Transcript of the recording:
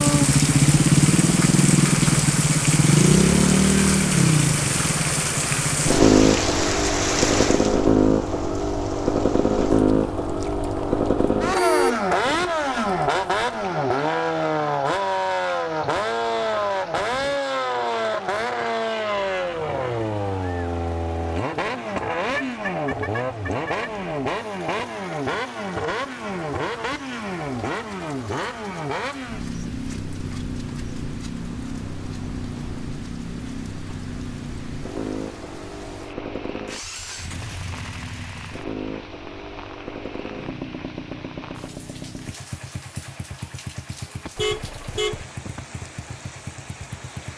(no speech)